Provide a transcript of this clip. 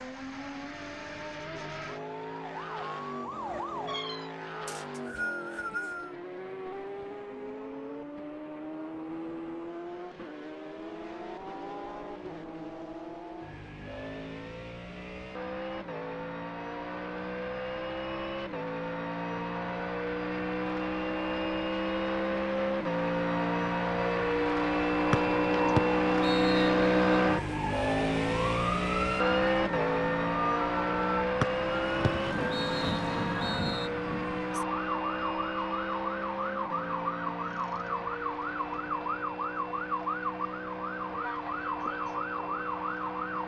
(no speech)